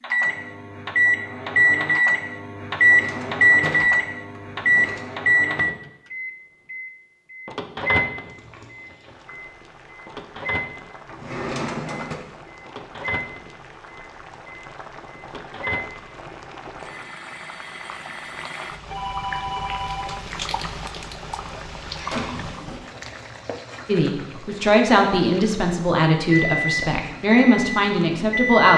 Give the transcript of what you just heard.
Which drives out the indispensable attitude of respect. Mary must find an acceptable outlet